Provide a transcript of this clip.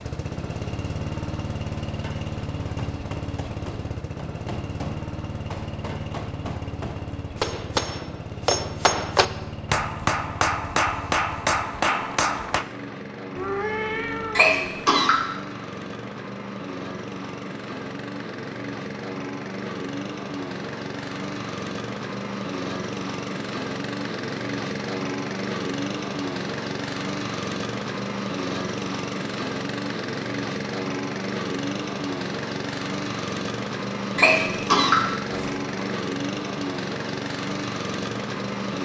(no speech)